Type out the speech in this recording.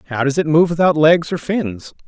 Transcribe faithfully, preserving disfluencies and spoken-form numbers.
How does it move without legs or fins?